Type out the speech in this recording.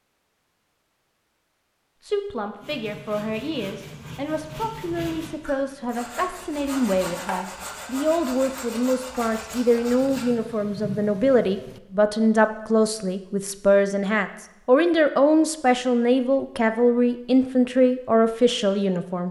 Too plump figure for her years, and was popularly supposed to have a fascinating way with her. The old wolf were for the most part either in old uniforms of the nobility, buttoned up closely with spurs and hats, or in their own special naval, cavalry, infantry, or official uniforms.